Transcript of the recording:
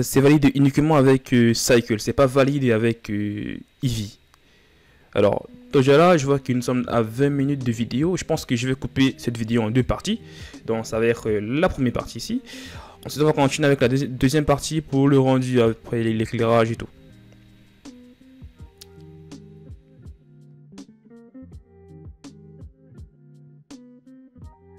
C'est valide uniquement avec Cycle, c'est pas valide avec Eevee. Alors, déjà là, je vois que nous sommes à 20 minutes de vidéo. Je pense que je vais couper cette vidéo en 2 parties. Donc, ça va être la première partie ici. Ensuite, on va continuer avec la deuxième partie pour le rendu après l'éclairage et tout.